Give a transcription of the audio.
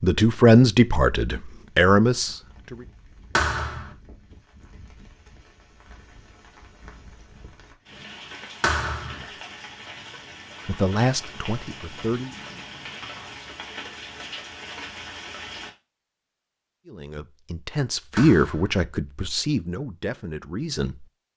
The two friends departed. Aramis to with the last 20 or 30 feeling of intense fear for which I could perceive no definite reason.